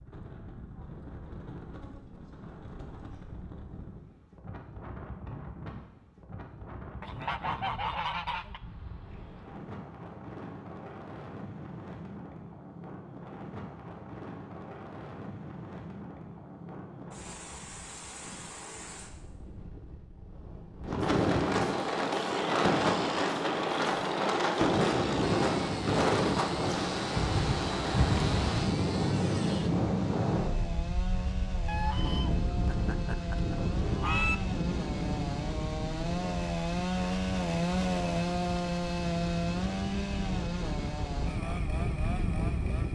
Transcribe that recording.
(no speech)